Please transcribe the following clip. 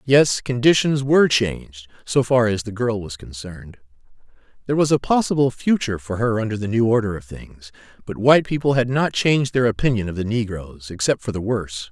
Yes, conditions were changed, so far as the girl was concerned. There was a possible future for her under the new order of things, but white people had not changed their opinion of the Negroes, except for the worse.